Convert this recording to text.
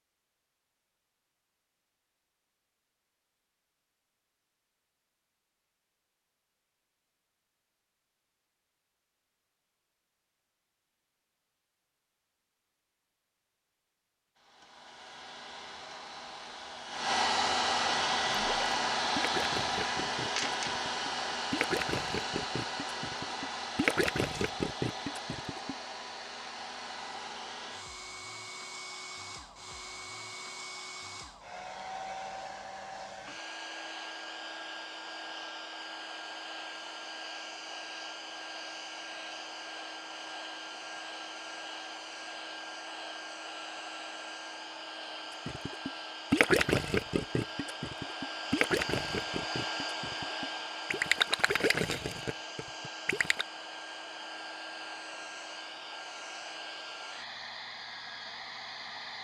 (no speech)